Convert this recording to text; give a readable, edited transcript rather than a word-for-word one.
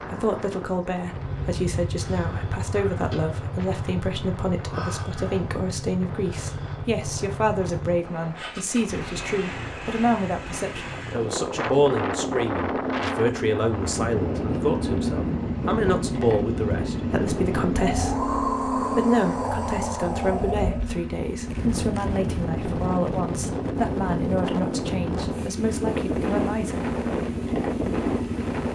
I thought little Colbert, as you said just now, had passed over that love and left the impression upon it of a spot of ink or a stain of grease. Yes, your father is a brave man, and Caesar, it is true, but a man without perception. There was such a bawling and screaming. The fir tree alone was silent, and he thought to himself, am I not to bawl with the rest? That must be the Comtesse. But no, the Comtesse has gone to Rambouillet for 3 days. Once for a man late in life, or all at once. That man, in order not to change, must most likely become a miser.